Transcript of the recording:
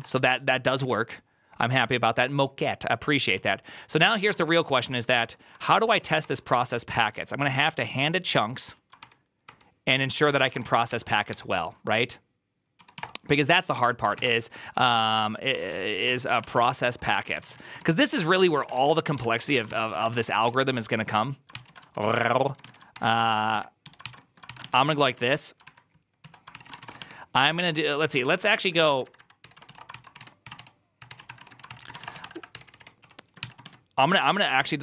So that does work. I'm happy about that. Moquette, I appreciate that. So now here's the real question is that, how do I test this process packets? I'm going to have to hand it chunks and ensure that I can process packets well, right? Because that's the hard part is process packets. Because this is really where all the complexity of this algorithm is going to come. I'm going to go like this. I'm going to do, let's see, let's actually go. I'm gonna actually